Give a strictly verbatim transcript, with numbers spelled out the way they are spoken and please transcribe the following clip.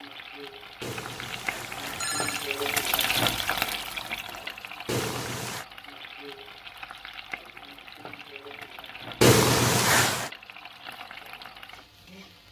(no speech)